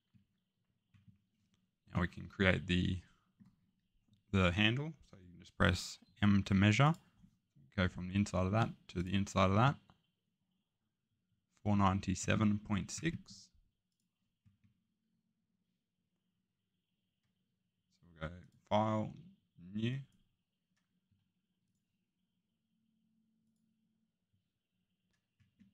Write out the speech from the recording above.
Now we can create the handle. So you can just press M to measure. Go from the inside of that to the inside of that. 497.6. So we'll go File, New.